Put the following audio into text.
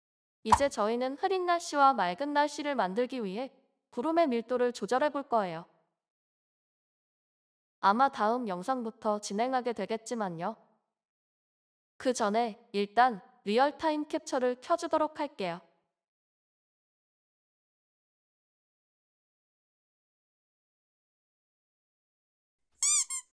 이제 저희는 흐린 날씨와 맑은 날씨를 만들기 위해 구름의 밀도를 조절해 볼 거예요. 아마 다음 영상부터 진행하게 되겠지만요. 그 전에 일단 리얼타임 캡처를 켜주도록 할게요.